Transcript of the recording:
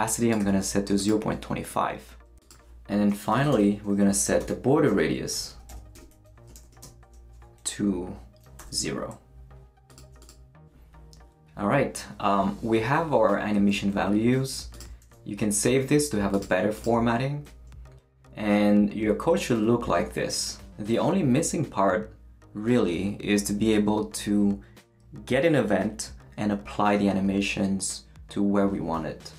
opacity I'm gonna set to 0.25. And then finally, we're gonna set the border radius to 0. Alright, we have our animation values. You can save this to have a better formatting. And your code should look like this. The only missing part, really, is to be able to get an event and apply the animations to where we want it.